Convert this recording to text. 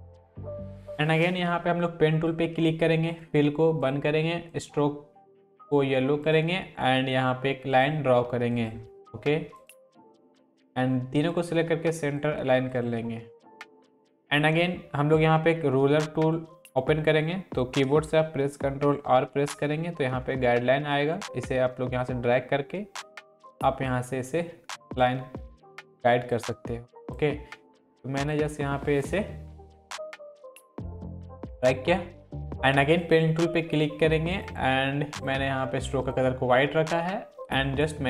And again यहाँ पे हम लोग पेन टूल पे क्लिक करेंगे, फिल को बंद करेंगे, स्ट्रोक को येलो करेंगे एंड यहाँ पे एक लाइन ड्रॉ करेंगे। ओके, एंड तीनों को सिलेक्ट करके सेंटर अलाइन कर लेंगे। एंड अगेन हम लोग यहाँ पे एक रूलर टूल ओपन करेंगे, तो कीबोर्ड से आप प्रेस कंट्रोल और प्रेस करेंगे तो यहाँ पे गाइडलाइन आएगा। इसे आप लोग यहाँ से ड्रैग करके आप यहाँ से इसे लाइन गाइड कर सकते हो। ओके, तो मैंने जस्ट यहाँ पे इसे ड्रैग किया एंड अगेन पेन टूल पे क्लिक करेंगे एंड मैंने यहाँ पे स्ट्रोक का कलर को वाइट रखा है एंड जस्ट मैं